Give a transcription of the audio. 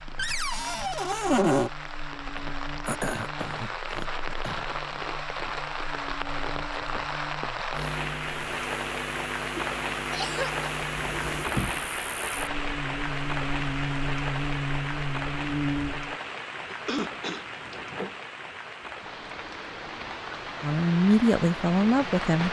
I immediately fell in love with him.